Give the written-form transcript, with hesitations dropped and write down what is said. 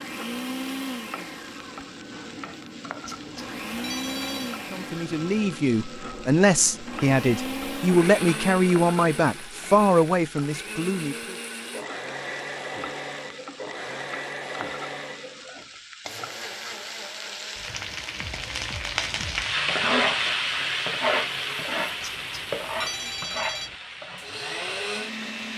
To leave you, unless, he added, you will let me carry you on my back, far away from this gloomy...